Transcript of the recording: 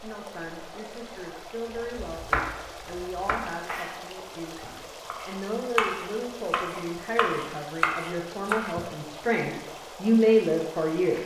No, son, your sister is still very wealthy, and we all have comfortable income. And though there is little hope of the entire recovery of your former health and strength, you may live for years.